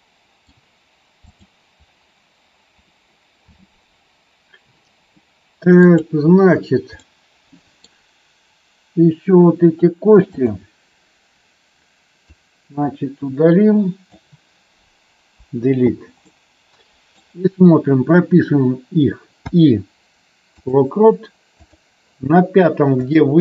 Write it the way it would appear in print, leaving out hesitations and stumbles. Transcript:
Так, значит, еще вот эти кости, значит, удалим, delete, и смотрим, прописываем их и локрот на 5, где вы